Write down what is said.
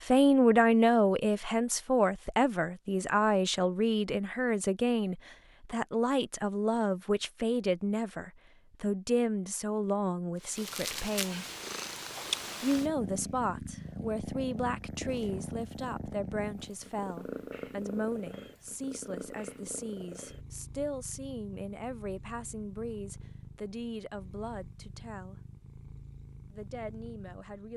Fain would I know if henceforth ever these eyes shall read in hers again that light of love which faded never, though dimmed so long with secret pain. You know the spot where 3 black trees lift up their branches fell, and moaning, ceaseless as the seas, still seem in every passing breeze the deed of blood to tell. The dead Nemo had